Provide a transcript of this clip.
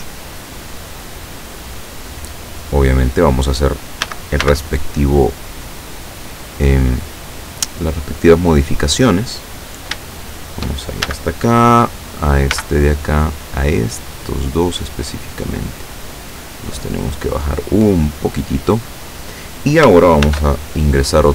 Obviamente vamos a hacer las respectivas modificaciones. Vamos a ir hasta acá, a este de acá, a estos dos específicamente. Los tenemos que bajar un poquitito. Y ahora vamos a ingresar